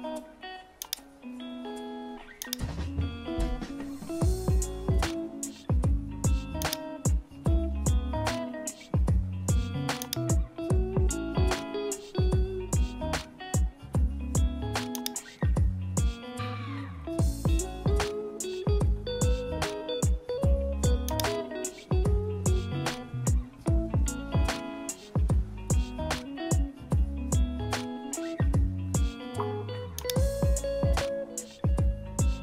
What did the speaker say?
(no speech)